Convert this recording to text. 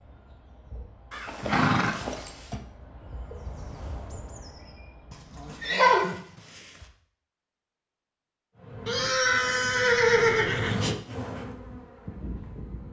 (no speech)